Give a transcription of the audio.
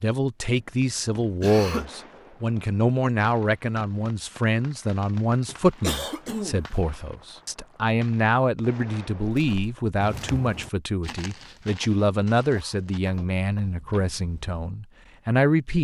Devil take these civil wars. One can no more now reckon on one's friends than on one's footmen, said Porthos. I am now at liberty to believe, without too much fatuity, that you love another, said the young man in a caressing tone. And I repeat,